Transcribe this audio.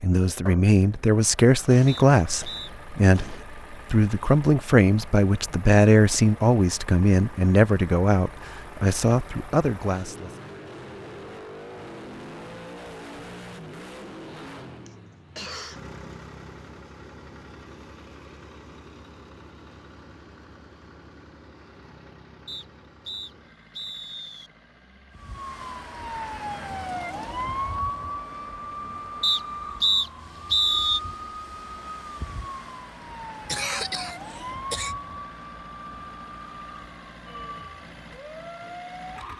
In those that remained, there was scarcely any glass, and through the crumbling frames by which the bad air seemed always to come in and never to go out, I saw through other glassless.